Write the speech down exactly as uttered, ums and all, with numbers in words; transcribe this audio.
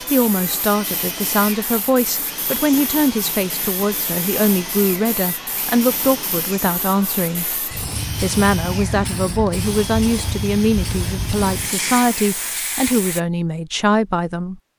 He almost started at the sound of her voice, but when he turned his face towards her he only grew redder, and looked awkward without answering. His manner was that of a boy who was unused to the amenities of polite society, and who was only made shy by them.